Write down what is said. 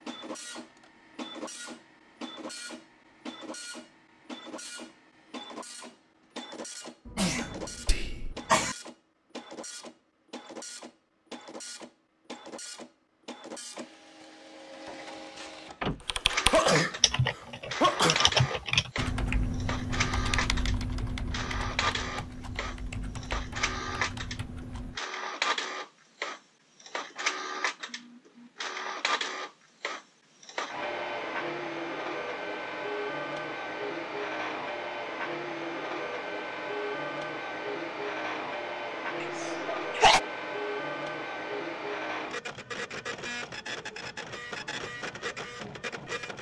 (no speech)